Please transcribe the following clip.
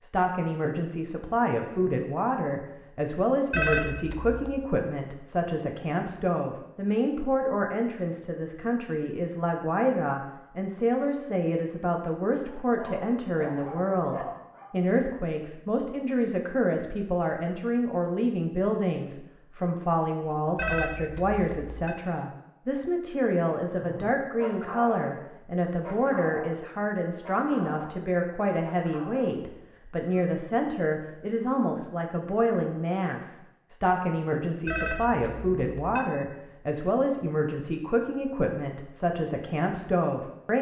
stock an emergency supply of food and water, as well as emergency cooking equipment such as a camp stove. The main port or entrance to this country is La Guaira, and sailors say it is about the worst port to enter in the world. In earthquakes, most injuries occur as people are entering or leaving buildings, from falling walls, electric wires, etc. This material is of a dark green color, and at the border is hard and strong enough to bear quite a heavy weight, but near the center it is almost like a boiling mass. Stock an emergency supply of food and water, as well as emergency cooking equipment such as a camp stove.